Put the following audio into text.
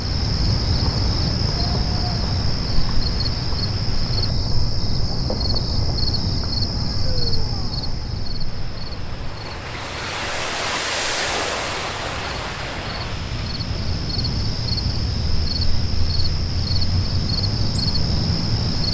(no speech)